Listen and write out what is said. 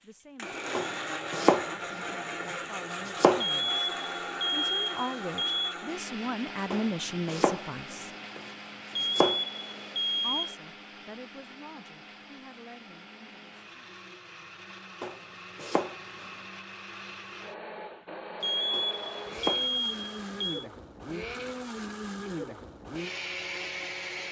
The same often carried in the following experience, concerning all which this one admonition may suffice. Also, that it was Roger who had led him into this